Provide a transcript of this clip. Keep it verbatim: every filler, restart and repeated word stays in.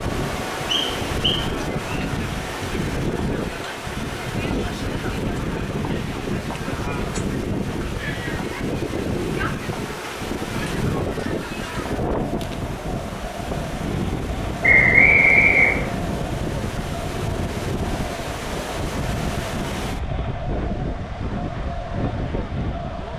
(no speech)